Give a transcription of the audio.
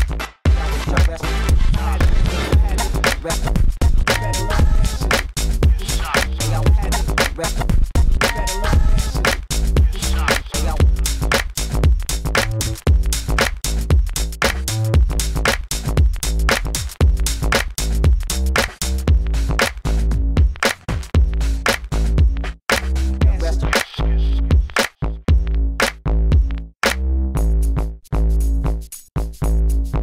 (no speech)